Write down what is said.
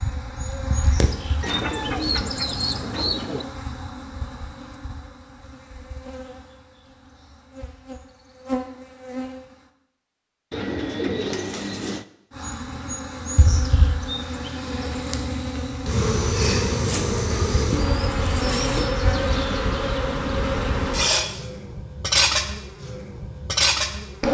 (no speech)